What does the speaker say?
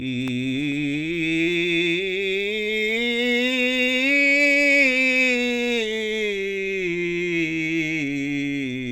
(no speech)